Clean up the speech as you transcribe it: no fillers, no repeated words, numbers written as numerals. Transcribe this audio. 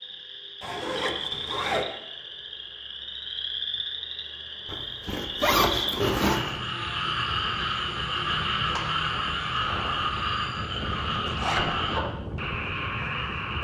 (no speech)